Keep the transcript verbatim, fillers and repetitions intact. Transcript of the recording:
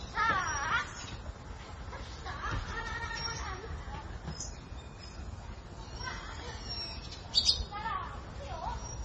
(no speech)